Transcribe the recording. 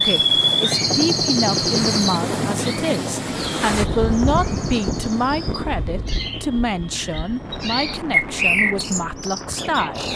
is deep enough in the mud as it is, and it will not be to my credit to mention my connection with Matlock Styles.